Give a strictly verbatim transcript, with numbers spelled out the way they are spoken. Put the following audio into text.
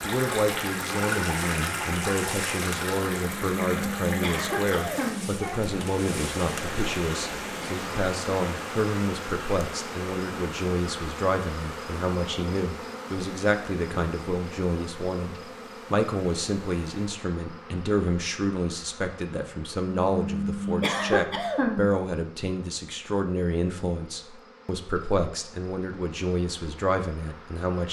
You would have liked to examine him then, and bear touching his lording of Bernard's Crimea Square, but the present moment was not propitious. He passed on. Herman was perplexed, and wondered what Julius was driving at, and how much he knew. It was exactly the kind of will Julius wanted. Michael was simply his instrument, and Dervim shrewdly suspected that from some knowledge of the forged check, Beryl had obtained this extraordinary influence. Was perplexed, and wondered what Julius was driving at, and how much